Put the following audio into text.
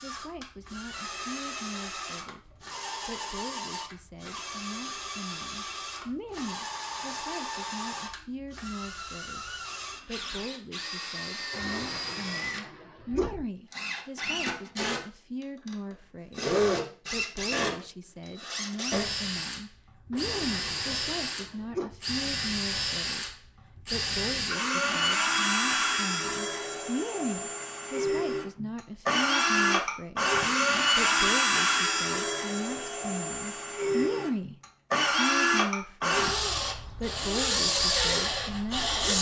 His wife was not a huge nose lady, but boldly she said, and not for none, "Marry!" His wife was not a huge nose lady, but boldly she said, and not for none, "Marry!" His wife was not afeard nor afraid, but boldly she said, and not for none, "Marry!" His wife was not afeard nor afraid, but boldly she said, and not for none, "Marry!" His wife was not afeard nor afraid, but boldly she said, and not for none, "Marry!" Afeard nor afraid, but boldly she said, and not for